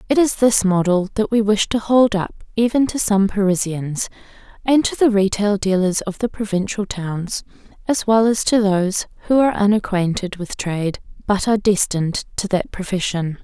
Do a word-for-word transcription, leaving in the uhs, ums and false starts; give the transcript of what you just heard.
It is this model that we wish to hold up even to some Parisians, and to the retail dealers of the provincial towns, as well as to those who are unacquainted with trade, but are destined to that profession.